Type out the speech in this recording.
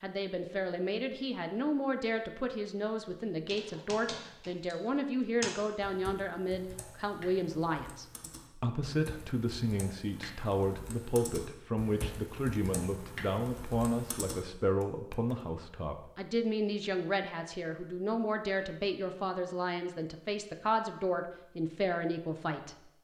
Had they been fairly mated, he had no more dared to put his nose within the gates of Dort than dare one of you here to go down yonder amid Count William's lions. Opposite to the singing seats towered the pulpit, from which the clergyman looked down upon us like a sparrow upon the housetop. I did mean these young red hats here, who do no more dare to bait your father's lions than to face the cods of Dort in fair and equal fight.